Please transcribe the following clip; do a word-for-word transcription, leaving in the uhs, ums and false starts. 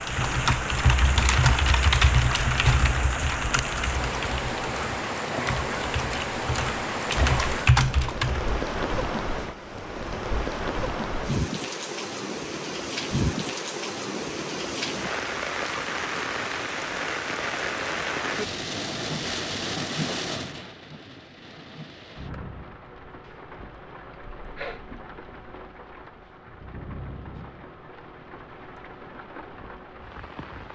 (no speech)